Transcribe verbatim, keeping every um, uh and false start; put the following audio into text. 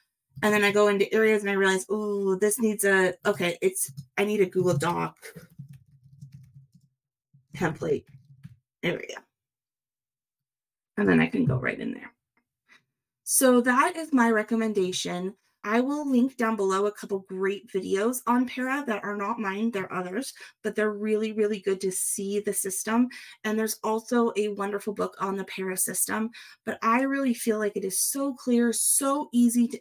And then I go into areas and I realize, oh, this needs a, okay, it's, I need a Google Doc template area. And then I can go right in there. So that is my recommendation. I will link down below a couple great videos on Para that are not mine, they're others, but they're really, really good to see the system. And there's also a wonderful book on the Para system, but I really feel like it is so clear, so easy to